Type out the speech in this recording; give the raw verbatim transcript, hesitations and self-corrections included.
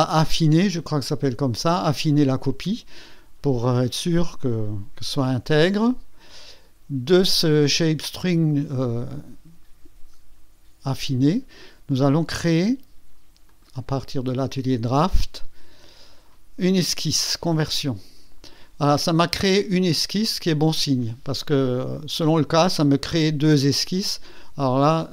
affiner, je crois que ça s'appelle comme ça, affiner la copie pour être sûr que, que ce soit intègre. De ce shape string euh, affiné, nous allons créer, à partir de l'atelier draft, une esquisse, conversion. Alors, ça m'a créé une esquisse qui est bon signe, parce que selon le cas, ça me crée deux esquisses. Alors là,